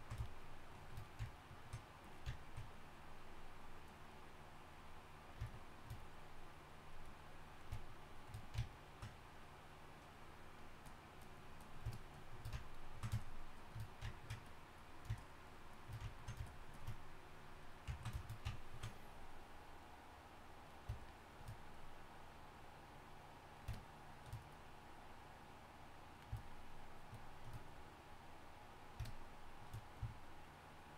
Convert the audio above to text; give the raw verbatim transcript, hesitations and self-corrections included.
(no speech)